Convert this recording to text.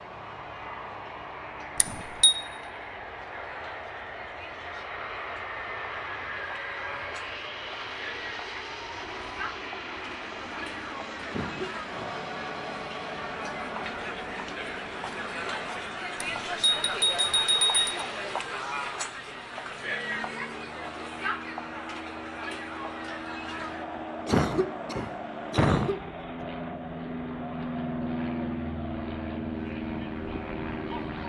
(no speech)